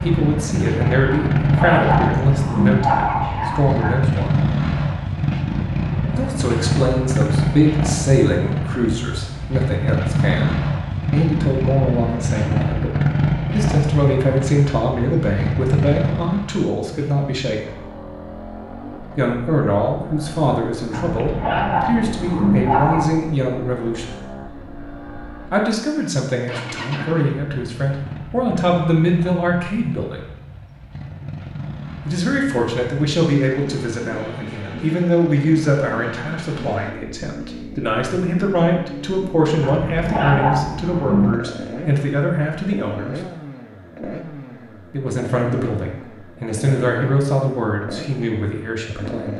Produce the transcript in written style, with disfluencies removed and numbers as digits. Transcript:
People would see it, and there would be a crowd up here in less than no time, storm or no storm. It also explains those big sailing cruisers. Nothing else can. Andy told more along the same line, but his testimony of having seen Tom near the bank with the bank on tools could not be shaken. Young Erdal, whose father is in trouble, appears to be a rising young revolutionary. I've discovered something, answered Tom, hurrying up to his friend. We're on top of the Midville Arcade building. It is very fortunate that we shall be able to visit now again, even though we use up our entire supply in the attempt. Denies that we have the right to apportion one half the earnings to the workers and the other half to the owners. It was in front of the building, and as soon as our hero saw the words, he knew where the airship had landed.